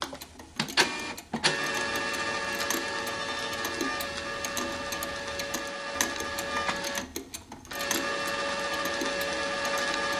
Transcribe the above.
(no speech)